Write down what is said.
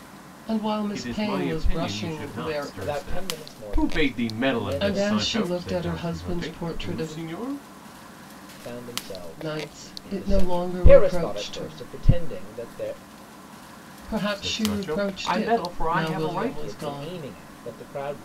And while Miss Payne was brushing there... About 10 minutes more. Who paid the meddling? And as she looked at her husband's portrait of knights, it no longer reproached her. Pretending that perhaps she reproached it, now William was gone. But the crowd